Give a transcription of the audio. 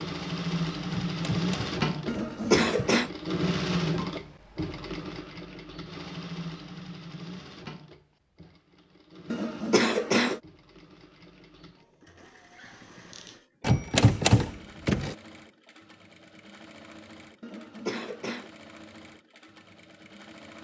(no speech)